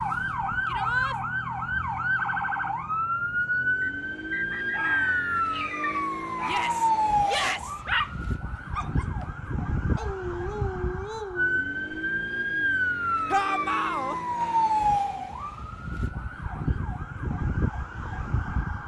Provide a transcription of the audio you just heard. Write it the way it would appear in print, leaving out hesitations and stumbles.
(no speech)